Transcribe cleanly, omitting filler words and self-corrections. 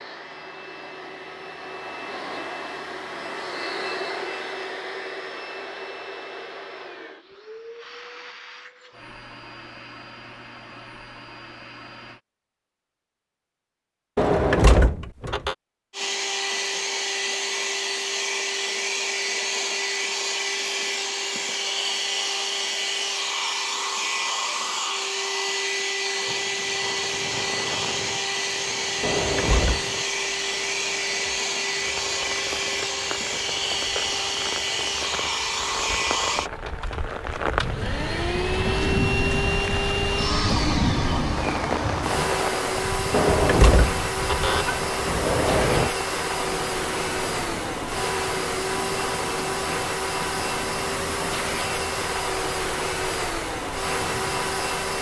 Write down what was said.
(no speech)